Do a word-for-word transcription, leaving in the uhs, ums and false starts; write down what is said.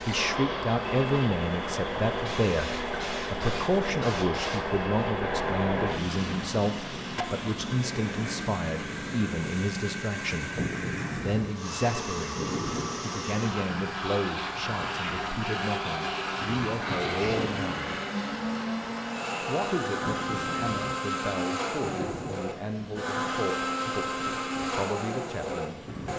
He shrieked out every name except that of Bear, a precaution of which he could not have explained the reason himself, but which instinct inspired even in his distraction. Then, exasperated, he began again with blows, shouts, and repeated knocking, re-echo all around. What is it that this hammer with bells for when the anvil of the fort? Probably the chaplain.